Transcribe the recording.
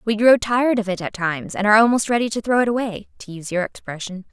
We grow tired of it at times and are almost ready to throw it away, to use your expression.